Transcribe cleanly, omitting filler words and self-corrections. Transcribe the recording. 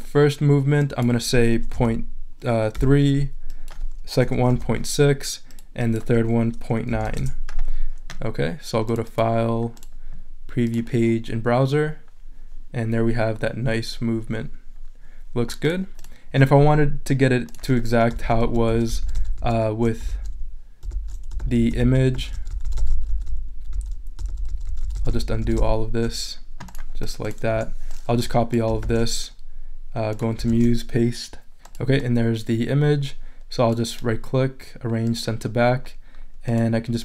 First movement, I'm going to say 0.3, second one 0.6, and the third one 0.9. Okay, so I'll go to File, Preview Page in Browser, and there we have that nice movement. Looks good. And if I wanted to get it to exact how it was with the image, I'll just undo all of this, just like that. I'll just copy all of this, go into Muse, paste. Okay, and there's the image. So I'll just right click, arrange, send to back, and I can just